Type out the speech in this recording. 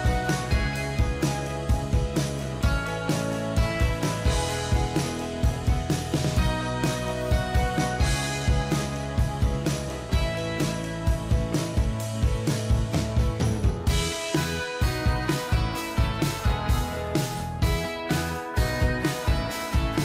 (no speech)